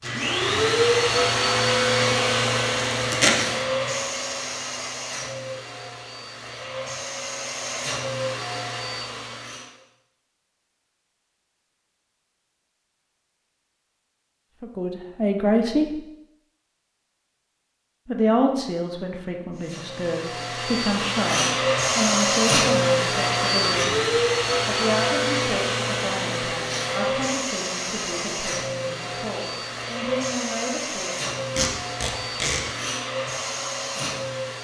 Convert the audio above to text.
Good. Hey Gracie? But the old seals, when frequently disturbed, become sharp, and on the first one, at the outer research of the dining I can see to be the person in the court, and being a way to